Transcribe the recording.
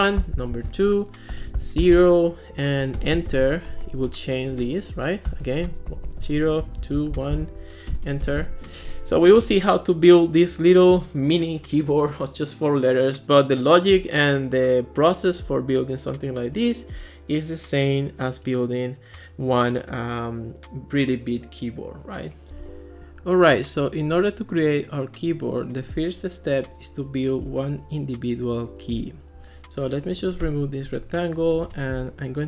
1, number 2, 0, and enter. It will change these, right? Again, 0, 2, 1, enter. So we will see how to build this little mini keyboard of just 4 letters, but the logic and the process for building something like this is the same as building one pretty big keyboard, right? Alright, so in order to create our keyboard, the first step is to build one individual key. So let me just remove this rectangle, and I'm going